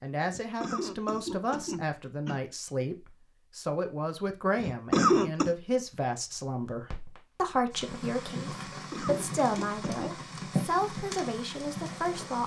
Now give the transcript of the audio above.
And as it happens to most of us after the night's sleep, so it was with Graham at the end of his vast slumber. The hardship of your case, but still, my boy, self-preservation is the first law